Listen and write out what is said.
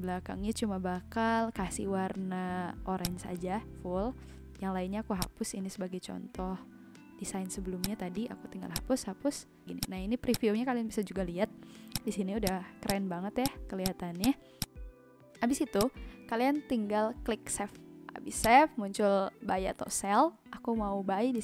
belakangnya cuma bakal kasih warna orange aja full, yang lainnya aku hapus. Ini sebagai contoh desain sebelumnya tadi aku tinggal hapus gini. Nah ini previewnya kalian bisa juga lihat di sini, udah keren banget ya kelihatannya. Abis itu kalian tinggal klik save. Abis save muncul buy atau sell. Aku mau buy di